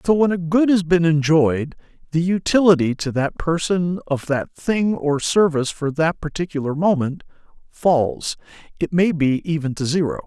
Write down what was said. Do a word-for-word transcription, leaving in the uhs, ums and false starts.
So when a good has been enjoyed, the utility to that person of that thing or service for that particular moment falls. It may be even to zero.